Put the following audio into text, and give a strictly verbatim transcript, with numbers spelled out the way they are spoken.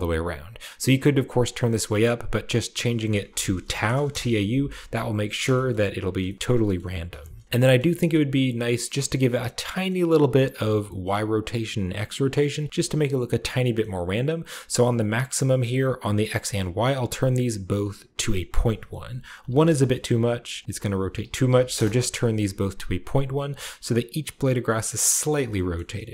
the way around. So you could of course turn this way up, but just changing it to tau, T A U, that will make sure that it'll be totally random. And then I do think it would be nice just to give it a tiny little bit of Y rotation and X rotation, just to make it look a tiny bit more random. So on the maximum here, on the X and Y, I'll turn these both to a zero point one. One is a bit too much, it's going to rotate too much, so just turn these both to a zero point one so that each blade of grass is slightly rotated.